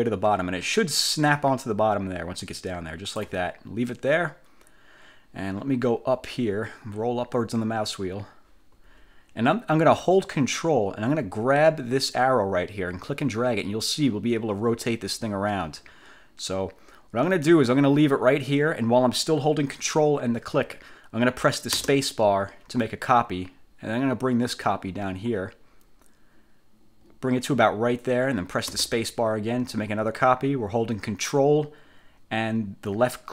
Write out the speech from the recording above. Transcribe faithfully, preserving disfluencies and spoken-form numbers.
to the bottom, and it should snap onto the bottom there once it gets down there, just like that. Leave it there, and let me go up here, roll upwards on the mouse wheel, and I'm, I'm going to hold control, and I'm going to grab this arrow right here and click and drag it, and you'll see we'll be able to rotate this thing around. So what I'm going to do is I'm going to leave it right here, and while I'm still holding control and the click, I'm going to press the space bar to make a copy, and I'm going to bring this copy down here. Bring it to about right there, and then press the space bar again to make another copy. We're holding control and the left